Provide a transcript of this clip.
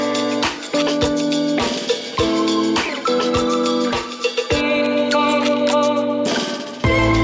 (no speech)